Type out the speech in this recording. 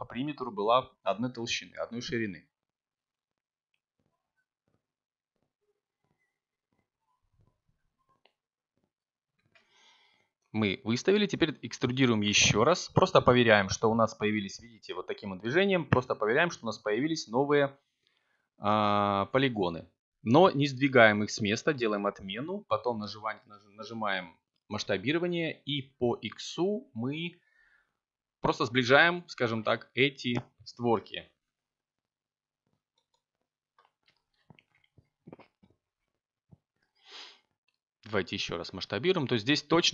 по периметру была одной толщины, одной ширины. Мы выставили, теперь экструдируем еще раз. Просто проверяем, что у нас появились, видите, вот таким вот движением. Просто проверяем, что у нас появились новые полигоны. Но не сдвигаем их с места, делаем отмену. Потом нажимаем масштабирование. И по X мы просто сближаем, скажем так, эти створки. Давайте еще раз масштабируем. То есть здесь точно